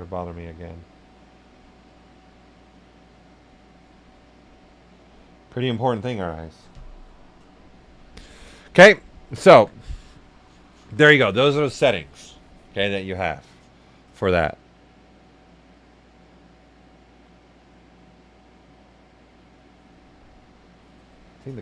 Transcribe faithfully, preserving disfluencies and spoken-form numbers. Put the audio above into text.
bother me again. Pretty important thing, our eyes. Okay, so there you go. Those are the settings, okay, that you have for that. I think the